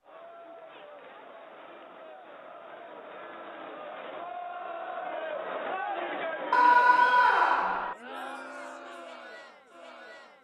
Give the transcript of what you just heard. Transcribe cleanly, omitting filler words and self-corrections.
(no speech)